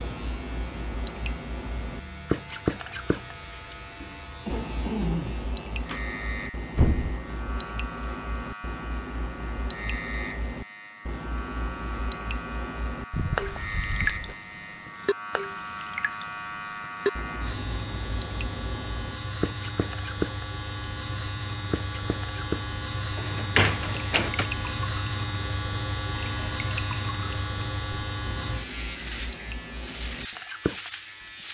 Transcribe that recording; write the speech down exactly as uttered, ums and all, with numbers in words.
(no speech)